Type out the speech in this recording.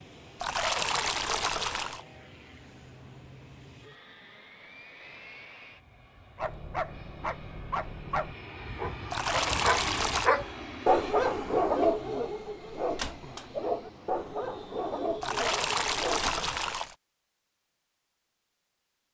(no speech)